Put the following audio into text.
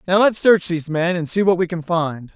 Now let's search these men and see what we can find.